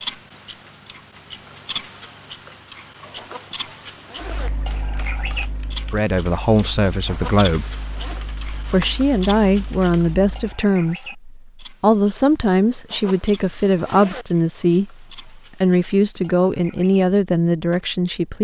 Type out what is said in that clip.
Spread over the whole surface of the globe. For she and I were on the best of terms, although sometimes she would take a fit of obstinacy and refuse to go in any other than the direction she pleased.